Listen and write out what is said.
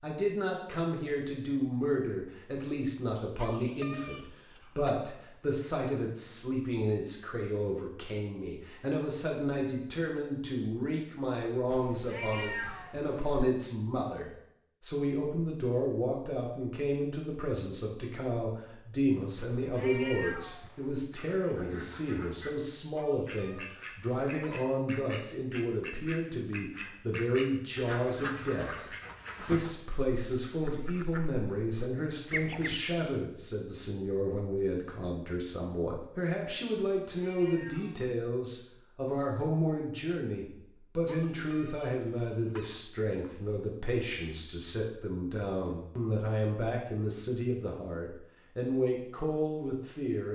I did not come here to do murder, at least not upon the infant. But the sight of it sleeping in its cradle overcame me, and of a sudden I determined to wreak my wrongs upon it and upon its mother. So we opened the door, walked out, and came into the presence of Tikal, Deimos, and the other lords. It was terrible to see her, so small a thing, driving on thus into what appeared to be the very jaws of death. "This place is full of evil memories, and her strength is shattered," said the Signor when we had calmed her somewhat. "Perhaps she would like to know the details of our homeward journey, but in truth I have neither the strength nor the patience to set them down, that I am back in the city of the heart, and wait cold with fear